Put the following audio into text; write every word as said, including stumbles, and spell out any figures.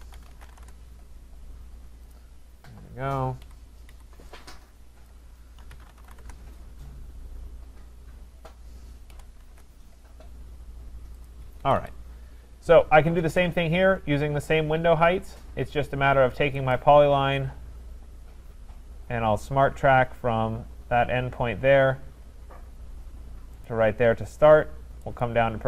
There we go. All right. So I can do the same thing here using the same window heights. It's just a matter of taking my polyline and I'll smart track from that endpoint there to right there to start. We'll come down to